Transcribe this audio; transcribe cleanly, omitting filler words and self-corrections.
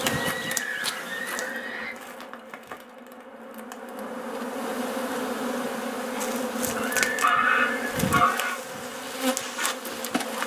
(no speech)